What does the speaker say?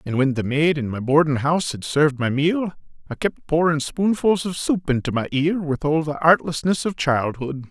And when the maid in my boarding house had served my meal, I kept pouring spoonfuls of soup into my ear with all the artlessness of childhood.